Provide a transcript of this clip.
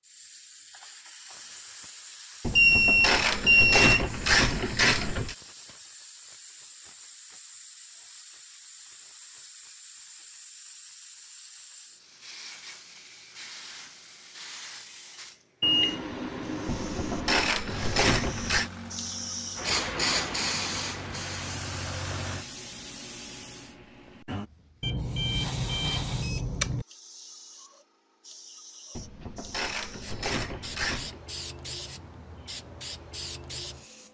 (no speech)